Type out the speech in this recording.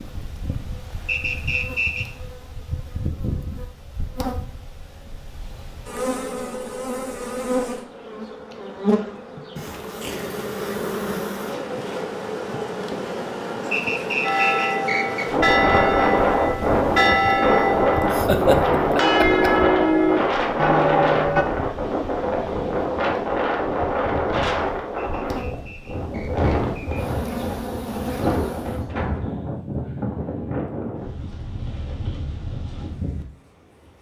(no speech)